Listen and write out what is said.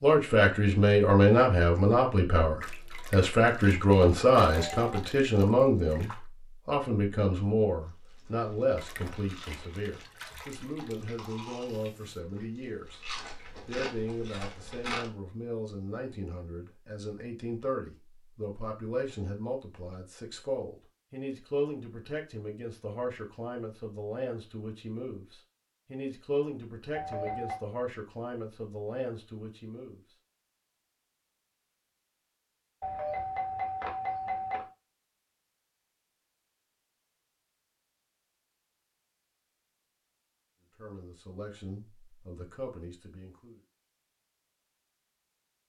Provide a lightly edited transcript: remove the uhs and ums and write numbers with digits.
Large factories may or may not have monopoly power. As factories grow in size, competition among them often becomes more, not less, complete and severe. This movement has been going on for 70 years, there being about the same number of mills in 1900 as in 1830, though population had multiplied 6-fold. He needs clothing to protect him against the harsher climates of the lands to which he moves. He needs clothing to protect him against the harsher climates of the lands to which he moves. Determine the selection of the companies to be included.